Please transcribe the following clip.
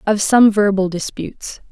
of some verbal disputes.